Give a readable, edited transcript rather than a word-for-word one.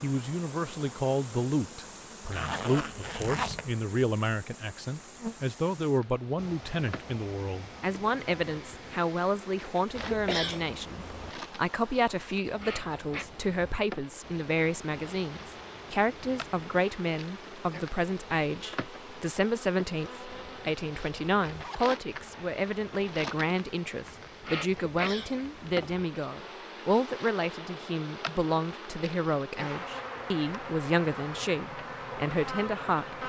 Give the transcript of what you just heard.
He was universally called the Lieut, pronounced Loot, of course, in the real American accent, as though there were but one lieutenant in the world. As one evidence how Wellesley haunted her imagination, I copy out a few of the titles to her papers in the various magazines. Characters of Great Men of the Present Age, December 17th, 1829. Politics were evidently their grand interest, the Duke of Wellington their demigod. All that related to him belonged to the heroic age. He was younger than she, and her tender heart